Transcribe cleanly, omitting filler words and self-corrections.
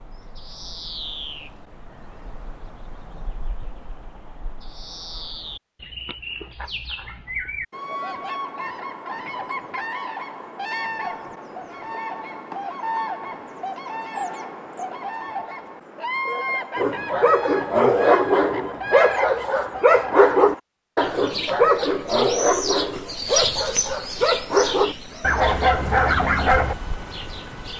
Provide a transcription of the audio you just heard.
(no speech)